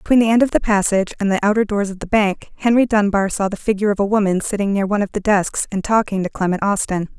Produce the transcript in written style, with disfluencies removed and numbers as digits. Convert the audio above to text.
Between the end of the passage and the outer doors of the bank, Henry Dunbar saw the figure of a woman sitting near one of the desks and talking to Clement Austin.